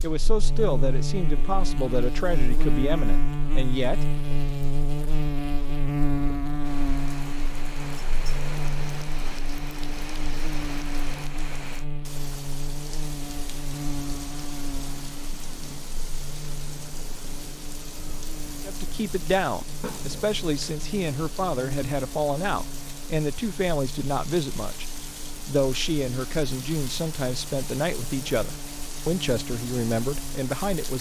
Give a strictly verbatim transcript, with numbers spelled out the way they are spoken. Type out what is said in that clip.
It was so still that it seemed impossible that a tragedy could be imminent, and yet... to keep it down, especially since he and her father had had a falling out, and the two families did not visit much, though she and her cousin June sometimes spent the night with each other. Winchester, he remembered, and behind it was